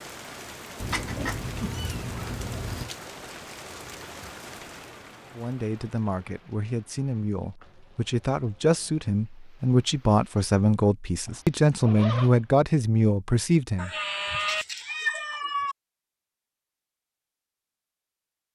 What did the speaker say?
One day to the market, where he had seen a mule, which he thought would just suit him, and which he bought for 7 gold pieces. The gentleman who had got his mule perceived him,